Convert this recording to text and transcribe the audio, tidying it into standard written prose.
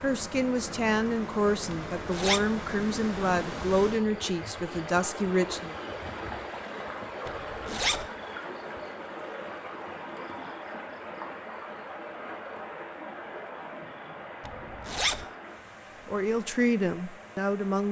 Her skin was tanned and coarsened, but the warm, crimson blood glowed in her cheeks with a dusky richness. Or ill treat him out among